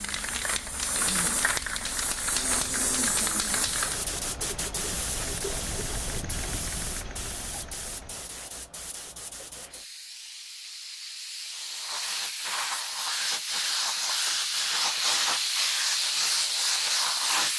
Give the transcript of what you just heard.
(no speech)